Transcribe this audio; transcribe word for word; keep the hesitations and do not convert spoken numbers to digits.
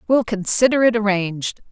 We'll consider it arranged.